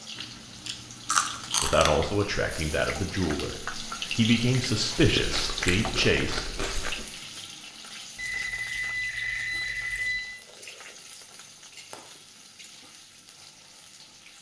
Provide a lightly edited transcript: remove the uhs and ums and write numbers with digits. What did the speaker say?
without also attracting that of the jeweler. He became suspicious, gave chase,